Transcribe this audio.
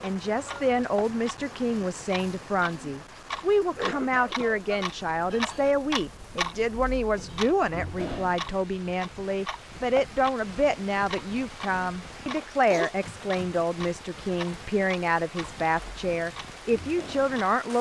And just then old Mr. King was saying to Phronsie, "We will come out here again, child, and stay a week." "It did when he was doing it," replied Toby manfully, "but it don't a bit now that you've come." "I declare," exclaimed old Mr. King, peering out of his bath chair, "if you children aren't